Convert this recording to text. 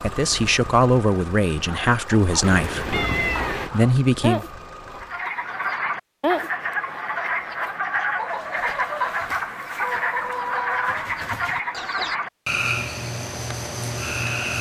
At this, he shook all over with rage and half drew his knife. Then he became...